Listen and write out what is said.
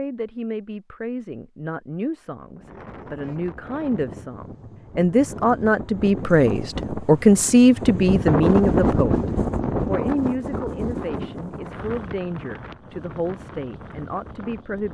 that he may be praising not new songs, but a new kind of song. And this ought not to be praised, or conceived to be the meaning of the poet, for any musical innovation is full of danger to the whole state, and ought to be prohibited.